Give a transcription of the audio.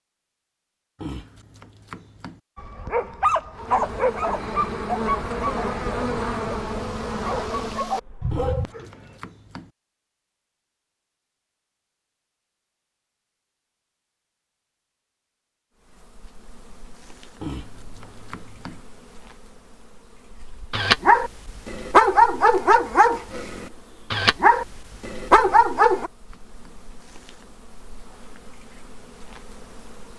(no speech)